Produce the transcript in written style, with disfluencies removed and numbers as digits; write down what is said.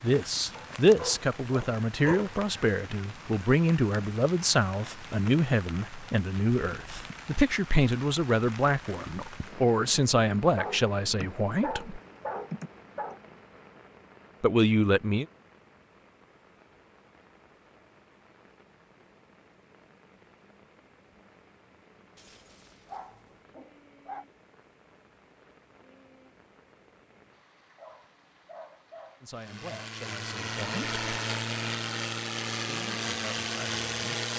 This, coupled with our material prosperity, will bring into our beloved South a new heaven and a new earth. The picture painted was a rather black one, or since I am black, shall I say white? But will you let me? Since I am black, shall I say white?